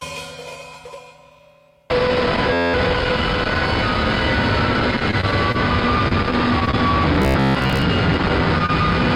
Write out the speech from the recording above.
(no speech)